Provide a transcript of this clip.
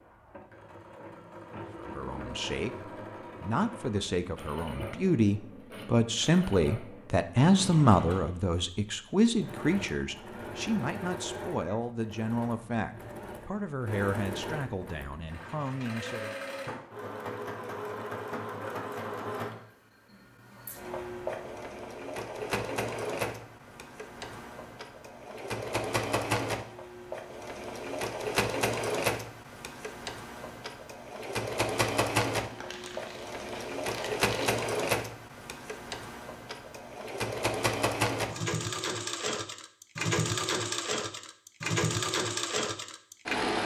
For her own sake, not for the sake of her own beauty, but simply that as the mother of those exquisite creatures, she might not spoil the general effect. Part of her hair had straggled down and hung in sort of...